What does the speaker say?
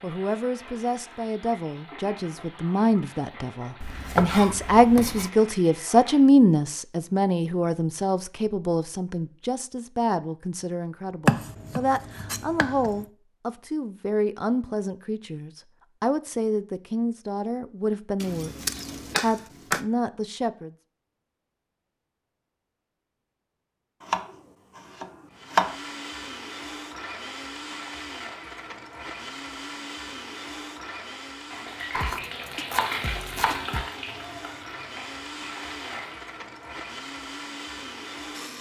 For whoever is possessed by a devil judges with the mind of that devil, and hence Agnes was guilty of such a meanness as many who are themselves capable of something just as bad will consider incredible. So that, on the whole, of two very unpleasant creatures, I would say that the king's daughter would have been the worst, had not the shepherds.